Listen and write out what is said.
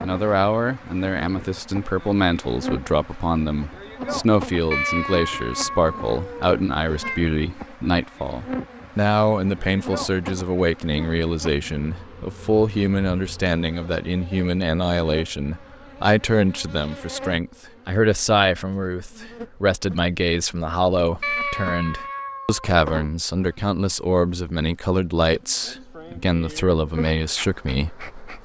Another hour, and their amethyst and purple mantles would drop upon them. Snowfields and glaciers sparkle out in irised beauty. Nightfall. Now, in the painful surges of awakening realization, of full human understanding of that inhuman annihilation, I turned to them for strength. I heard a sigh from Ruth, wrested my gaze from the hollow, turned. Those caverns, under countless orbs of many-colored lights. Again the thrill of a maze shook me.